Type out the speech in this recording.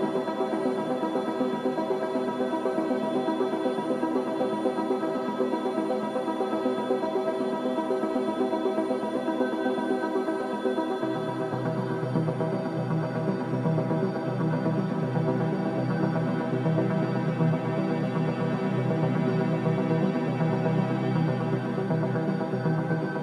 (no speech)